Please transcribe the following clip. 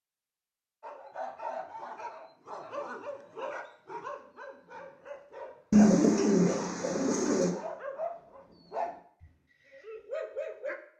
(no speech)